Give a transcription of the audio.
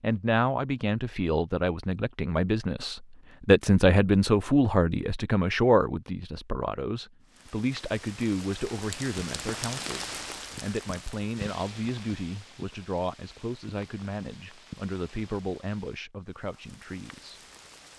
and now I began to feel that I was neglecting my business, that since I had been so foolhardy as to come ashore with these desperadoes, the least I could do was to overhear them at their councils, and that my plain and obvious duty was to draw as close as I could manage under the favorable ambush of the crouching trees.